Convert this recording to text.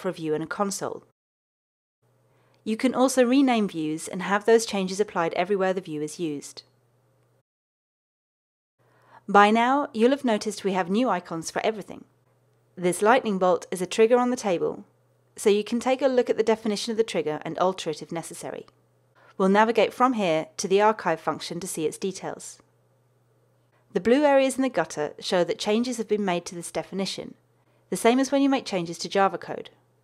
for a view in a console. You can also rename views and have those changes applied everywhere the view is used. By now, you'll have noticed we have new icons for everything. This lightning bolt is a trigger on the table, so you can take a look at the definition of the trigger and alter it if necessary. We'll navigate from here to the archive function to see its details. The blue areas in the gutter show that changes have been made to this definition, the same as when you make changes to Java code.